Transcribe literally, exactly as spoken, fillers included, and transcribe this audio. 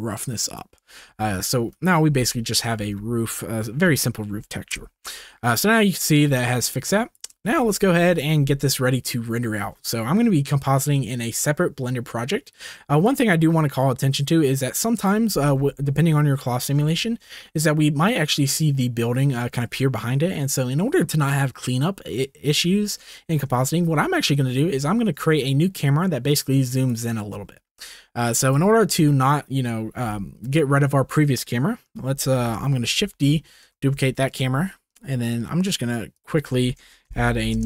roughness up. Uh, so now we basically just have a roof, a very simple roof texture. Uh, so now you can see that it has fixed that. Now let's go ahead and get this ready to render out. So I'm going to be compositing in a separate Blender project. Uh, one thing I do want to call attention to is that sometimes, uh, w depending on your claw simulation, is that we might actually see the building uh, kind of peer behind it. And so in order to not have cleanup issues in compositing, what I'm actually going to do is I'm going to create a new camera that basically zooms in a little bit. Uh, so in order to not, you know, um, get rid of our previous camera, let's, uh, I'm going to Shift D, duplicate that camera. And then I'm just going to quickly add a